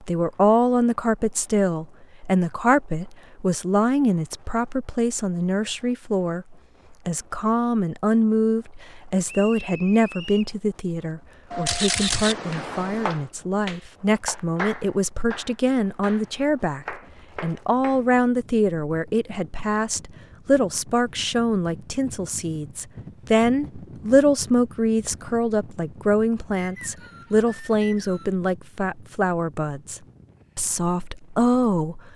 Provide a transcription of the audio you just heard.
They were all on the carpet still, and the carpet was lying in its proper place on the nursery floor, as calm and unmoved as though it had never been to the theater or taken part in a fire in its life. Next moment it was perched again on the chair back, and all round the theater where it had passed, little sparks shone like tinsel seeds. Then little smoke wreaths curled up like growing plants, little flames opened like flower buds. A soft "oh"